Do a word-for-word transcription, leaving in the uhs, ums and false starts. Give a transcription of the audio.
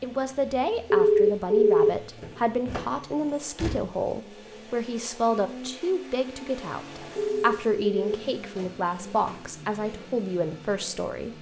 It was the day after the bunny rabbit had been caught in the mosquito hole, where he swelled up too big to get out, after eating cake from the glass box, as I told you in the first story.